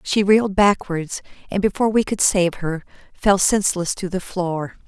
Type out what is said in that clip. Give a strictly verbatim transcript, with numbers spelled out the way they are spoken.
She reeled backwards, and before we could save her, fell senseless to the floor.